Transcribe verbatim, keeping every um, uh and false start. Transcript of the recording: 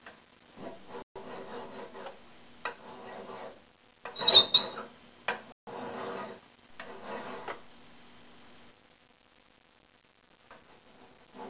(no speech)